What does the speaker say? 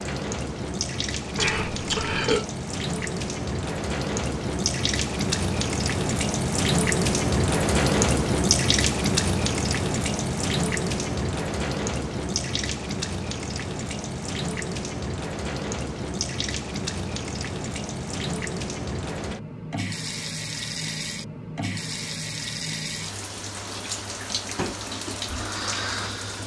(no speech)